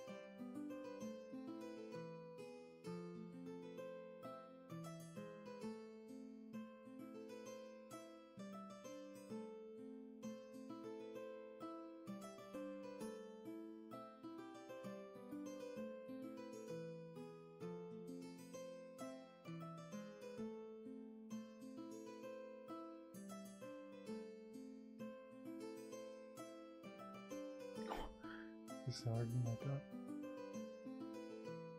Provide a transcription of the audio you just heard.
Sagen, Alter.